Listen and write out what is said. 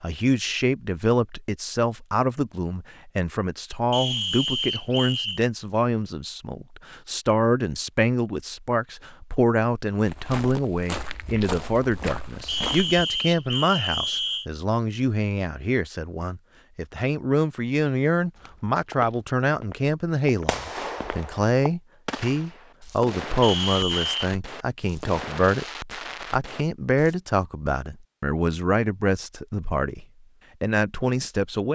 A huge shape developed itself out of the gloom, and from its tall, duplicate horns dense volumes of smoke, starred and spangled with sparks, poured out and went tumbling away into the farther darkness. "You got to camp in my house as long as you hang out here," said one. "If there ain't room for you and yourn, my tribe will turn out and camp in the hayloft." And Clay, oh, the poor motherless thing, I can't talk about it. I can't bear to talk about it. Was right abreast the party, and not 20 steps away.